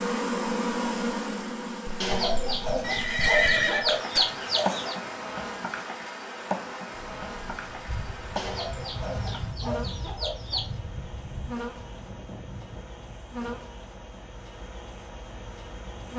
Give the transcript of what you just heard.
(no speech)